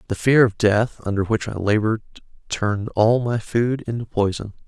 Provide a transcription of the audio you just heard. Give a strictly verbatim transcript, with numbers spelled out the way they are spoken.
The fear of death under which I labored turned all my food into poison.